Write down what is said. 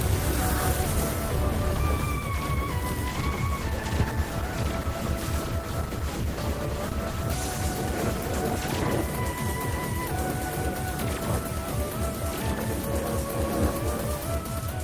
(no speech)